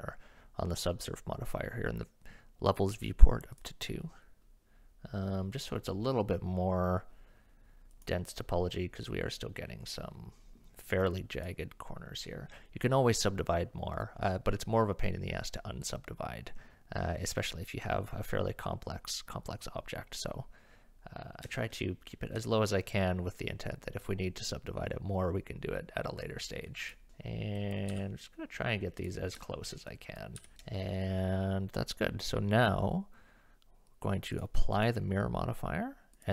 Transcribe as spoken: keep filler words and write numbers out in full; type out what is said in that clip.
on the subsurf modifier here in the levels viewport up to two. Um, just so it's a little bit more dense topology, because we are still getting some fairly jagged corners here. You can always subdivide more, uh, but it's more of a pain in the ass to unsubdivide, uh, especially if you have a fairly complex complex object. So uh, I try to keep it as low as I can, with the intent that if we need to subdivide it more, we can do it at a later stage. And I'm just going to try and get these as close as I can. And that's good. So now we're going to apply the mirror modifier.